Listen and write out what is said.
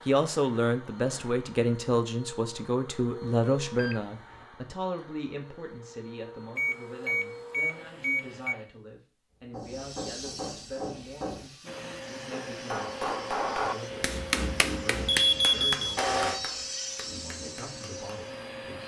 He also learned the best way to get intelligence was to go to La Roche-Bernard, a tolerably important city at the mouth of the Vilaine. Then Andrew desired to live, and in reality I lived much better, more